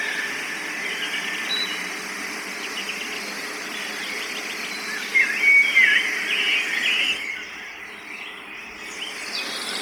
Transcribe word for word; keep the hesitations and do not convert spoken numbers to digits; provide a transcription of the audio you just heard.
(no speech)